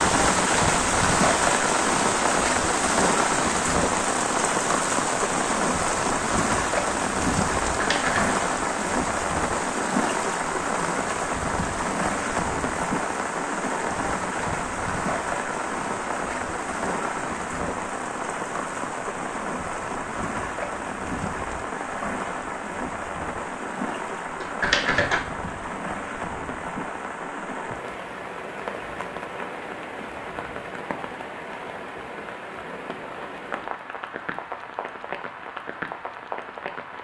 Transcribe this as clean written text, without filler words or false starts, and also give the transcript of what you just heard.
(no speech)